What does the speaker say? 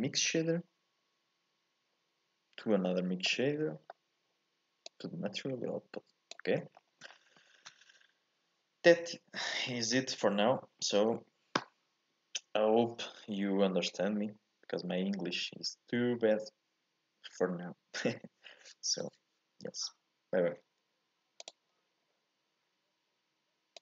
mix shader to another mix shader to the material output. Okay, that is it for now. So I hope you understand me, because my English is too bad for now. So yes, bye bye.